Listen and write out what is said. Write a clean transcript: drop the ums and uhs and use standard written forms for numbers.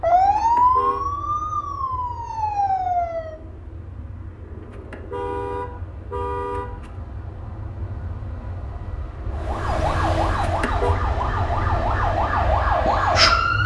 (no speech)